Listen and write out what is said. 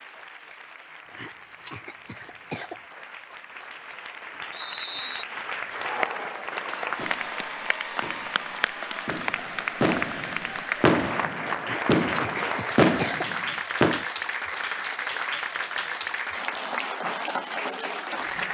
(no speech)